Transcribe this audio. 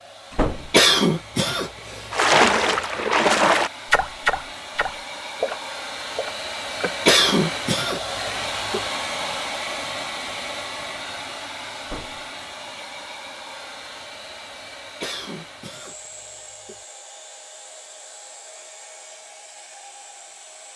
(no speech)